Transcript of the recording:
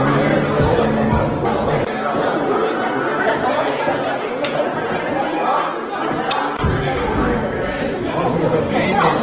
(no speech)